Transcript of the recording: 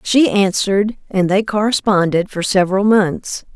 She answered, and they corresponded for several months.